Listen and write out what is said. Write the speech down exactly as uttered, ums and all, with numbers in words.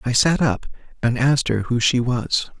I sat up and asked her who she was.